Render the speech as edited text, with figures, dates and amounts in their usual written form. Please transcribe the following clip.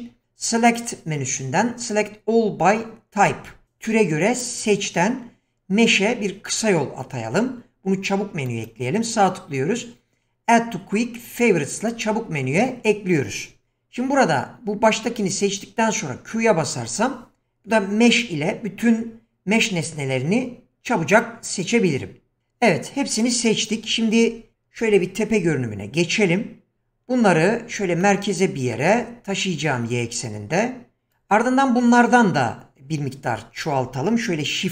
Select menüsünden Select All by Type. Türe göre seçten Mesh'e bir kısa yol atayalım. Bunu çabuk menüye ekleyelim. Sağ tıklıyoruz. Add to Quick Favorites ile çabuk menüye ekliyoruz. Şimdi burada bu baştakini seçtikten sonra Q'ya basarsam bu da Mesh ile bütün Mesh nesnelerini çabucak seçebilirim. Evet, hepsini seçtik. Şimdi şöyle bir tepe görünümüne geçelim. Bunları şöyle merkeze bir yere taşıyacağım y ekseninde. Ardından bunlardan da bir miktar çoğaltalım. Şöyle Shift